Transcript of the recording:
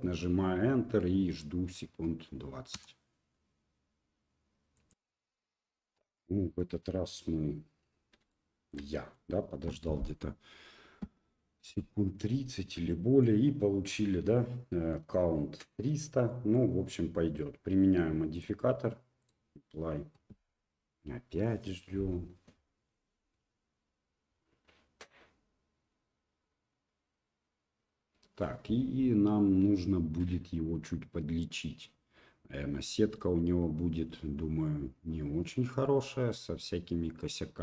Нажимаю Enter и жду секунд 20. Ну, в этот раз я подождал где-то секунд 30 или более и получили, каунт 300. Ну, в общем, пойдет. Применяю модификатор. Apply. Опять ждем. Так, и нам нужно будет его чуть подлечить. Наверное, сетка у него будет, думаю, не очень хорошая, со всякими косяками.